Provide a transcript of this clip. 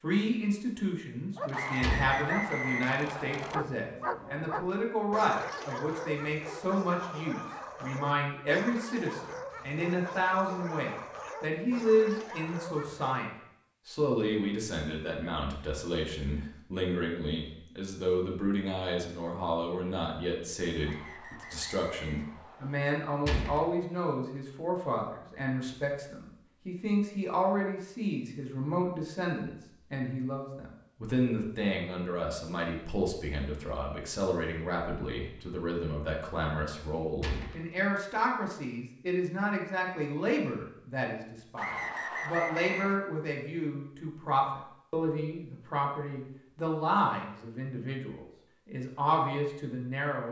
free institutions which the inhabitants of the United States possess, and the political rights of which they make so much use, remind every citizen, and in 1,000 ways, that he lives in society. Slowly we descended that mount of desolation, lingeringly, as though the brooding eyes of Norhala were not yet sated with destruction. A man almost always knows his forefathers and respects them. He thinks he already sees his remote descendants, and he loves them. Within the thing under us a mighty pulse began to throb, accelerating rapidly to the rhythm of that clamorous roll. In aristocracies, it is not exactly labor that is despised, but labor with a view to profit. The property, the lives of individuals is obvious to the narrow